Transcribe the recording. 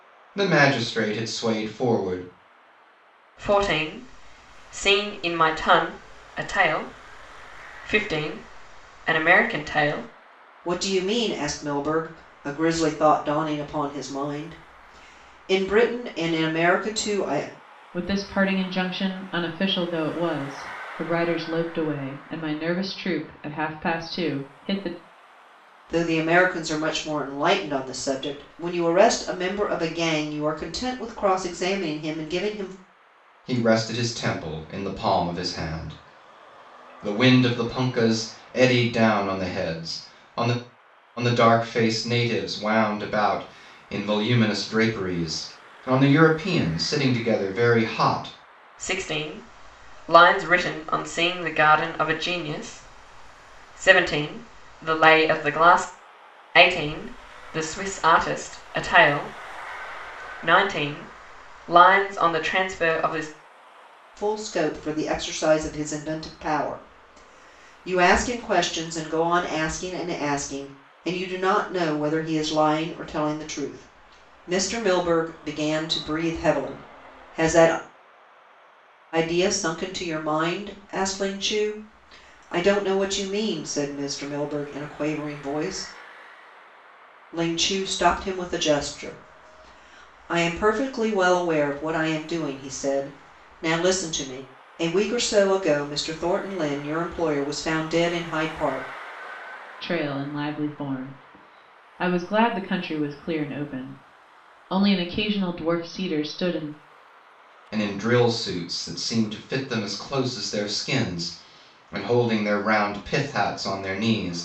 The magistrate had swayed forward. 14. Seen in my ton, a tail. 15. An American tail. What do you mean? Asked Milburgh, a grisly thought dawning upon his mind. In Britain and in America too, With this parting injunction, unofficial though it was, the riders loped away, and my nervous troop, at 2:30, hit the... Though the Americans are much more enlightened on the subject, when you arrest a member of a gang, you are content with cross-examining him and giving him... He rested his temple in the palm of his hand. The wind of the punkahs eddied down on the heads. On the dark-faced natives wound about in voluminous draperies. On the Europeans sitting together very hot. 16. Lines written on seeing the garden of a genius. 17. The lay of the glass. 18. The Swiss artist, a tale. 19. Lines on the transfer of his full scope for the exercise of his inventive power. You ask him questions and go on asking and asking, and you do not know whether he is lying or telling the truth. Mr. Milburgh began to breathe heavily. Has that idea sunk into your mind? Asked Ling Chu. I don't know what you mean, said Mr. Milburgh in a quavering voice. Ling Chu stopped him with a gesture. I am perfectly well aware of what I am doing, he said. Now listen to me. A week or so ago, Mr. Thornton Lyne, your employer, was found dead in Hyde Park. Trail in lively form. I was glad the country was clear and open. Only an occasional dwarf cedar stood in... And in drill suits that seemed to fit them as close as their skins, and holding their round pith hats on their knees,